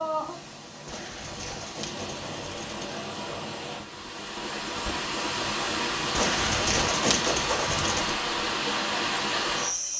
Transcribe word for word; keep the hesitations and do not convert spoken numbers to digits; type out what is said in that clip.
(no speech)